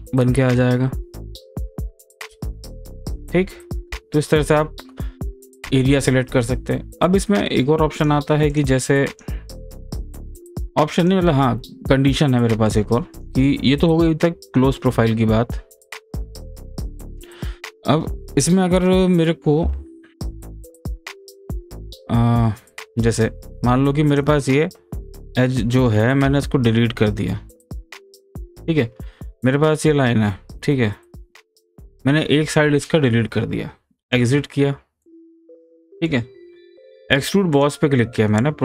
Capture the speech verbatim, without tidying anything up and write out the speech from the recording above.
बन के आ जाएगा। ठीक, तो इस तरह से आप एरिया सेलेक्ट कर सकते हैं। अब इसमें एक और ऑप्शन आता है कि जैसे ऑप्शन नहीं मतलब हाँ कंडीशन है मेरे पास एक और, कि ये तो हो गई अभी तक क्लोज प्रोफाइल की बात। अब इसमें अगर मेरे को आ, जैसे मान लो कि मेरे पास ये एज जो है मैंने इसको डिलीट कर दिया, ठीक है, मेरे पास ये लाइन है, ठीक है, मैंने एक साइड इसका डिलीट कर दिया, एग्जिट किया, ठीक है, एक्सट्रूड बॉस पे क्लिक किया मैंने,